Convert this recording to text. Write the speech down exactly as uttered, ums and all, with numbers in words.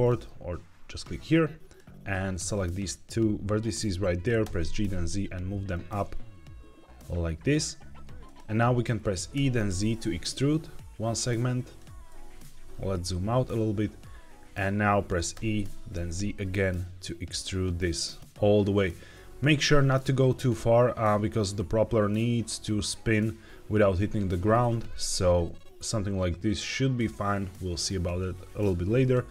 board, or just click here and select these two vertices right there, press G then Z and move them up like this. And now we can press E then Z to extrude one segment. Let's zoom out a little bit, and now press E then Z again to extrude this all the way. Make sure not to go too far uh, because the propeller needs to spin without hitting the ground, so something like this should be fine. We'll see about it a little bit later.